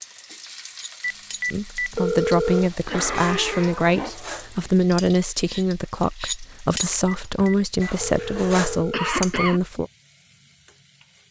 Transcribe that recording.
of the dropping of the crisp ash from the grate, of the monotonous ticking of the clock, of the soft, almost imperceptible rustle of something on the floor.